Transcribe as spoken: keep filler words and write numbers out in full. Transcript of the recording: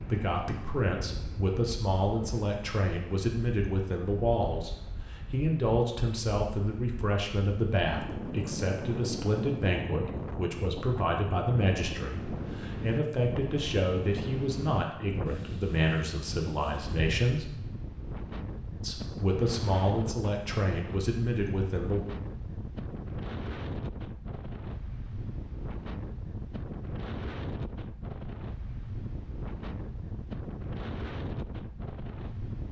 the Gothic prince, with a small and select train, was admitted within the walls. He indulged himself in the refreshment of the bath, accepted a splendid banquet, which was provided by the magistrate, and affected to show that he was not ignorant of the manners of civilized nations. With a small and select train, was admitted within the